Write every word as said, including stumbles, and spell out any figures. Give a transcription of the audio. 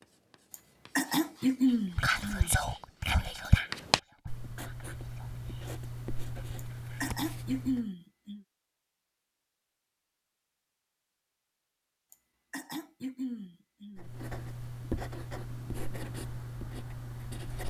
(no speech)